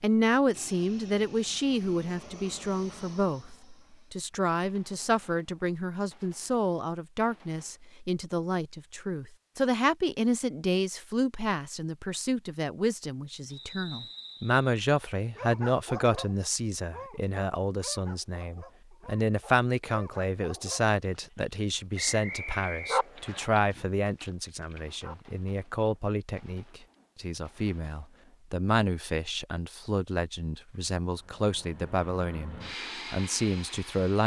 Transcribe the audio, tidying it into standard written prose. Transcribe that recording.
And now it seemed that it was she who would have to be strong for both, to strive and to suffer to bring her husband's soul out of darkness into the light of truth. So the happy, innocent days flew past in the pursuit of that wisdom which is eternal. Mama Joffre had not forgotten the Caesar in her older son's name, and in a family conclave it was decided that he should be sent to Paris to try for the entrance examination in the École Polytechnique. These are female. The Manu fish and flood legend resembles closely the Babylonian, and seems to throw light